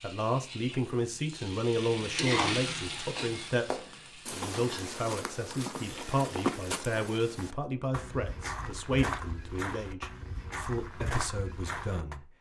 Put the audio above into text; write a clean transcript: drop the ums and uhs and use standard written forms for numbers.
At last, leaping from his seat and running along the shore of the lake with tottering steps that result in foul excesses, he partly by fair words and partly by threats persuaded them to engage. The full episode was done.